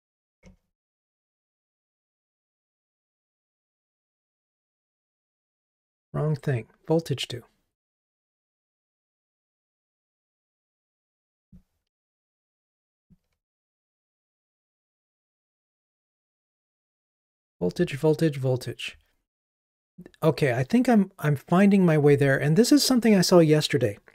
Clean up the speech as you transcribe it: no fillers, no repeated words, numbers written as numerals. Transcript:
Wrong thing. Voltage 2. Voltage, voltage, voltage. Okay, I think I'm finding my way there, and this is something I saw yesterday.